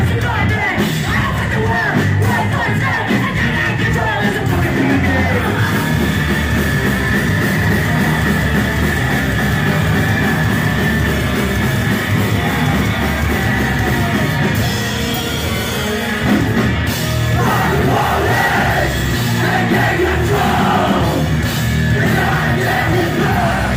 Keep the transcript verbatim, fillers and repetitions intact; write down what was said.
(no speech)